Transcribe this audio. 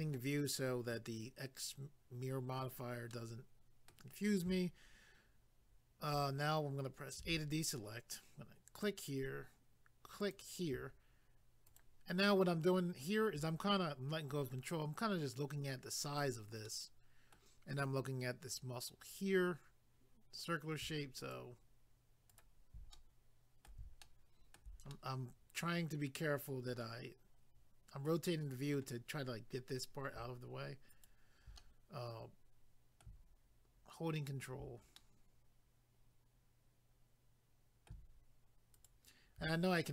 view so that the X mirror modifier doesn't confuse me. Now I'm going to press A to deselect. I'm going to click here, and now what I'm doing here is I'm letting go of control. I'm kind of just looking at the size of this, and I'm looking at this muscle here, circular shape. So I'm trying to be careful that I'm rotating the view to try to get this part out of the way. Holding control. And I know I can